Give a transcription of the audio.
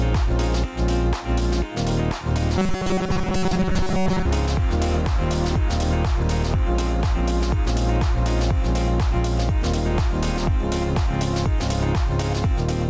(no speech)